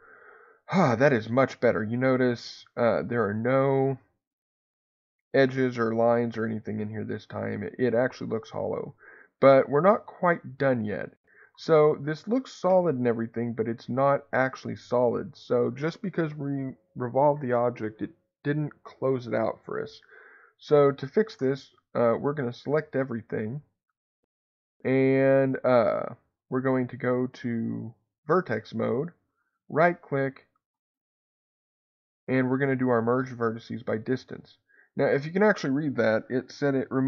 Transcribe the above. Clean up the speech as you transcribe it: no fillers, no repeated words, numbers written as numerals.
That is much better. You notice there are no edges or lines or anything in here this time. It actually looks hollow. But we're not quite done yet. So this looks solid and everything, but it's not actually solid. So just because we revolved the object, it didn't close it out for us. So to fix this, we're going to select everything. And we're going to go to vertex mode, right click, and we're going to do our merge vertices by distance. Now if you can actually read that, it said it removes